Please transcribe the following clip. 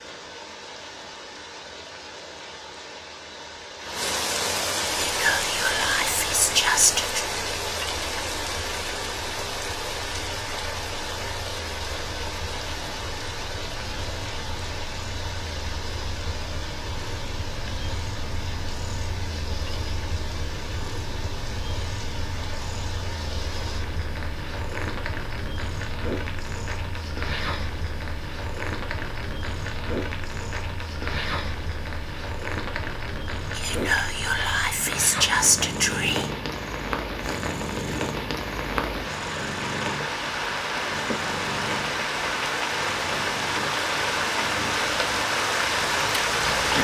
Your life is just a dream. You know your life is just a dream.